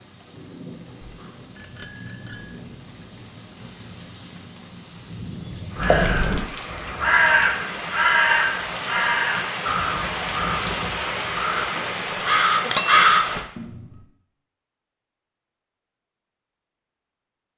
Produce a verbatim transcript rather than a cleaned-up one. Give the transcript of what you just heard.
(no speech)